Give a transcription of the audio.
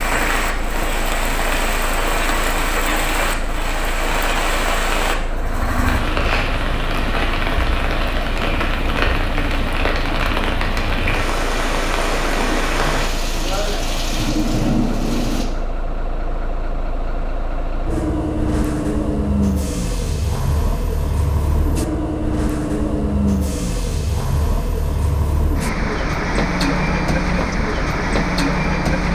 (no speech)